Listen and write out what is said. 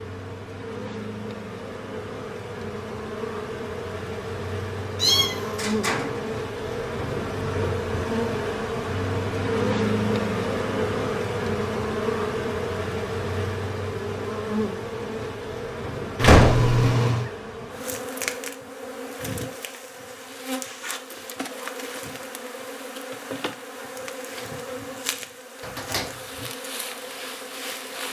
(no speech)